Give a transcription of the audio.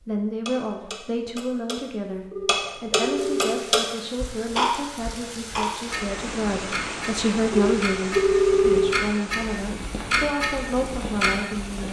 Then they two were alone together, and Alice guessed that the chauffeur must have had his instructions where to drive, as she heard none given. Which, while in Canada, so I spent most of my life in the